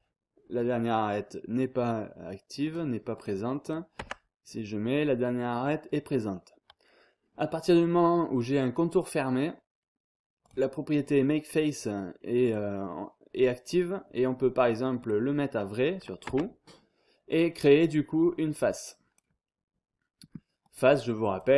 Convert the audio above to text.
la dernière arête n'est pas active, n'est pas présente. Si je mets la dernière arête est présente. À partir du moment où j'ai un contour fermé, la propriété MakeFace est active et on peut par exemple le mettre à vrai sur True et créer du coup une face. Face, je vous rappelle,